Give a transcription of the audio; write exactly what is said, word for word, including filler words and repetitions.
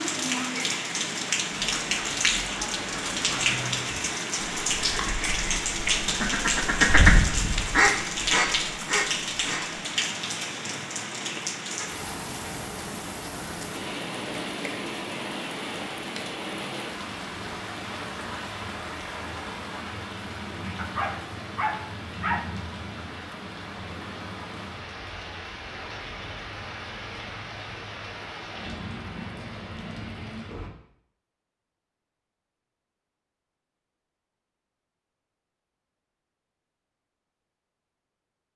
(no speech)